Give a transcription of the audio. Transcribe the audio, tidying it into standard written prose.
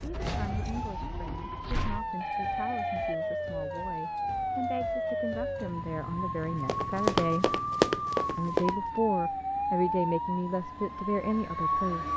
He's a kind English friend, who often to Palace since he was a small boy, and begs us to conduct him there on the very next Saturday, and the day before, every day making me less fit to bear any other place.